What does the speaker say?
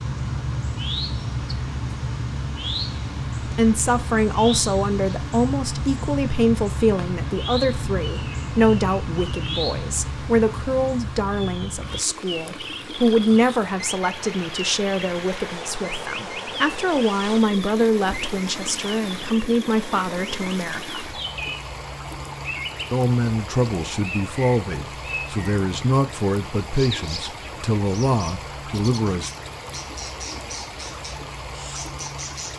and suffering also under the almost equally painful feeling that the other three, no doubt wicked boys, were the curled darlings of the school, who would never have selected me to share their wickedness with them. After a while, my brother left Winchester and accompanied my father to America. All men of trouble should befall thee, so there is naught for it but patience, till Allah deliver us